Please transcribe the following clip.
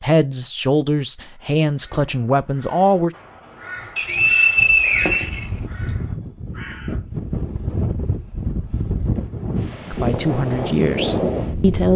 Heads, shoulders, hands clutching weapons, all were... by 200 years. Details